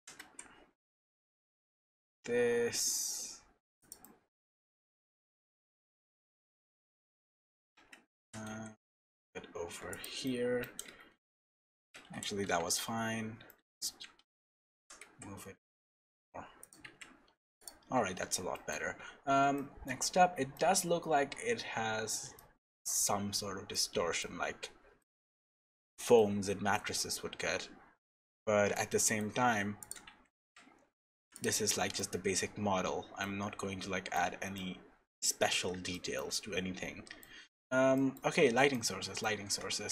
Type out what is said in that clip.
this get over here. Actually, that was fine. Let's move it more. All right, that's a lot better. Next up, it does look like it has some sort of distortion, like foams and mattresses would get, but at the same time, this is like just the basic model. I'm not going to like add any special details to anything. Okay, lighting sources.